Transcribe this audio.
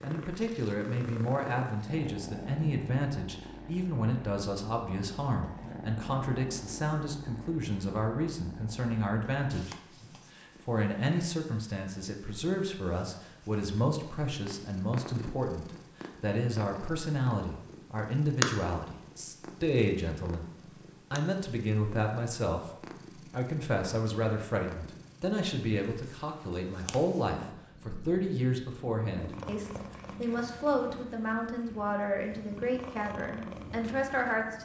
and in particular it may be more advantageous than any advantage, even when it does us obvious harm, and contradicts the soundest conclusions of our reason concerning our advantage. For in any circumstances it preserves for us what is most precious and most important, that is, our personality, our individuality. Stay, gentlemen. I meant to begin with that myself. I confess I was rather frightened. Then I should be able to calculate my whole life for 30 years beforehand. We must float with the mountain's water into the great cavern, and trust our hearts